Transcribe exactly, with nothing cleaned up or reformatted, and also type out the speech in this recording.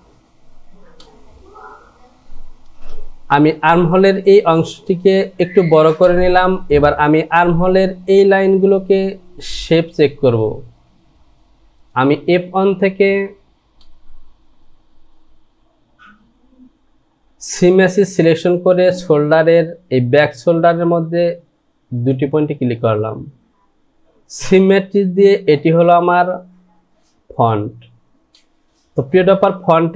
আমি আর্মহোলের এই অংশটিকে একটু বড় করে নিলাম। এবার আমি আর্মহোলের এই লাইনগুলোকে শেপ চেক করব। আমি এফ ওয়ান থেকে সিমেসি সিলেকশন করে শোল্ডারের এই ব্যাক শোল্ডারের মধ্যে দুটি পয়েন্টে ক্লিক করলাম। সিমেট্রি দিয়ে এটি হলো আমার ফন্ট। তো প্রিয় ডপার ফন্ট